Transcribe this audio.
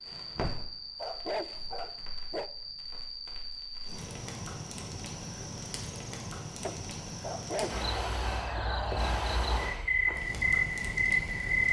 (no speech)